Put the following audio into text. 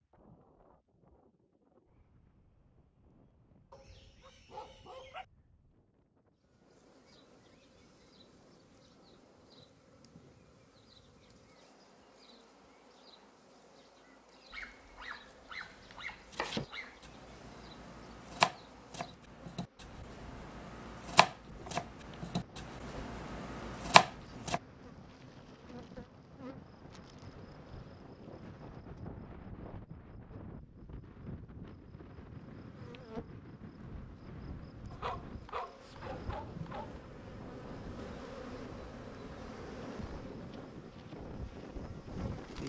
(no speech)